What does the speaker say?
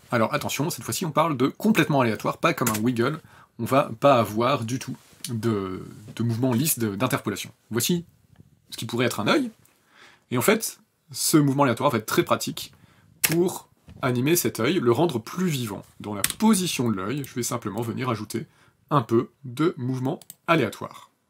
Alors attention, cette fois-ci on parle de complètement aléatoire, pas comme un wiggle, on va pas avoir du tout de mouvement lisse d'interpolation. Voici ce qui pourrait être un œil, et en fait, ce mouvement aléatoire va être très pratique pour animer cet œil, le rendre plus vivant. Dans la position de l'œil, je vais simplement venir ajouter un peu de mouvement aléatoire.